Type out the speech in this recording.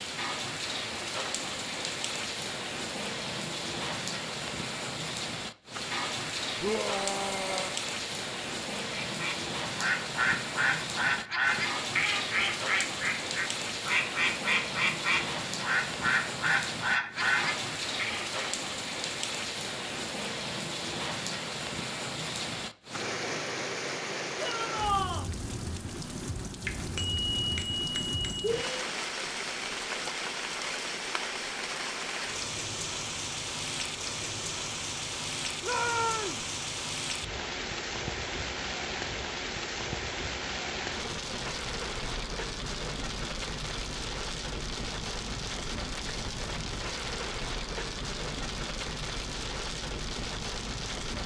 (no speech)